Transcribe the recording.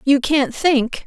You can't think